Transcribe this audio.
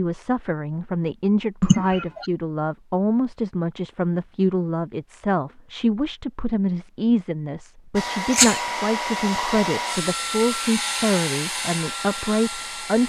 He was suffering from the injured pride of feudal love almost as much as from the feudal love itself. She wished to put him at his ease in this, but she did not quite give him credit for the full sincerity and the upright,